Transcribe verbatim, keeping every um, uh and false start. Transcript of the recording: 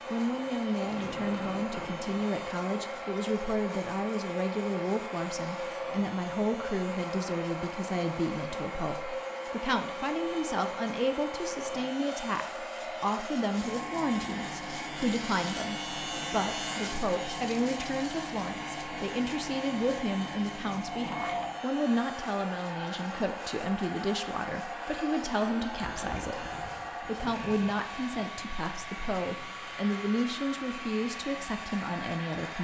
When one young man returned home to continue at college, it was reported that I was a regular Wolf Larsen, and that my whole crew had deserted because I had beaten it to a pulp. The Count, finding himself unable to sustain the attack, offered them to the Florentines, who declined them. But, the Pope having returned to Florence, they interceded with him in the Count's behalf. One would not tell a Melanesian cook to empty the dishwater, but he would tell him to capsize it. The Count would not consent to pass the Po, and the Venetians refused to accept him on any other condition.